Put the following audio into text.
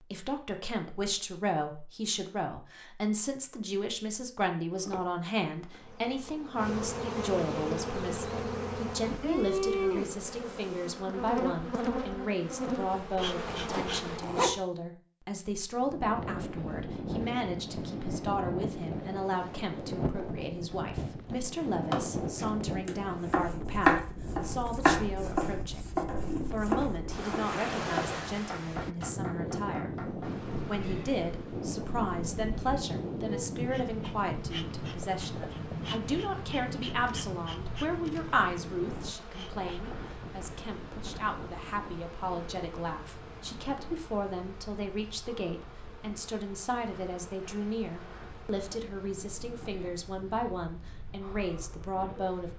If Dr. Kemp wished to row, he should row, and since the Jewish Mrs. Grundy was not on hand, anything harmlessly enjoyable was permissible. He gently lifted her resisting fingers one by one, and raised the broad bow of contention to his shoulder. As they strolled about afterward, he managed to keep his daughter with him and allowed Kemp to appropriate his wife. Mr. Levice, sauntering down the garden path, saw the trio approaching. For a moment he did not recognize the gentleman in his summer attire. When he did, surprise, then pleasure, then a spirit of inquietude took possession of him. "I do not care to be Absalomed. Where were your eyes, Ruth?" she complained, as Kemp pushed out with a happy, apologetic laugh. She kept before them till they reached the gate, and stood inside of it as they drew near, lifted her resisting fingers one by one, and raised the broad bow of